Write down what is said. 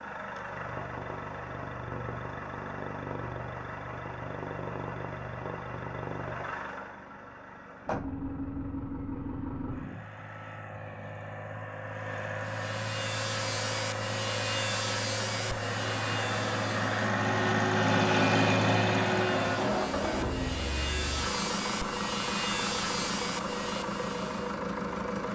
(no speech)